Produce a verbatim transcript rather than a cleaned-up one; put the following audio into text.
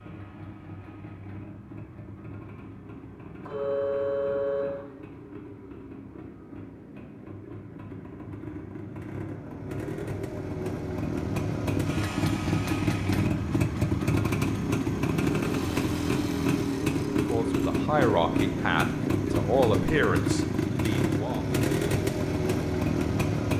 Hierarchy path, to all appearance,